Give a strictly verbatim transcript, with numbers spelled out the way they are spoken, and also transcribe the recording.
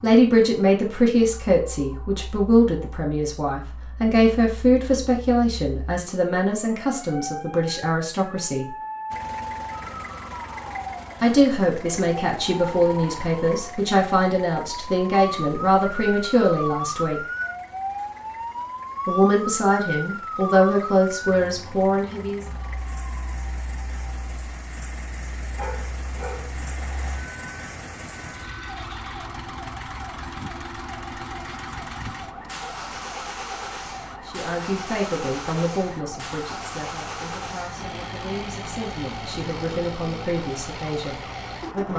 Lady Bridget made the prettiest curtsy, which bewildered the Premier's wife, and gave her food for speculation as to the manners and customs of the British aristocracy. I do hope this may catch you before the newspapers, which I find announced the engagement rather prematurely last week. The woman beside him, although her clothes were as poor and heavy as... She argued favourably from the baldness of Bridget's letter in comparison with the reams of sentiment she had written upon the previous occasion.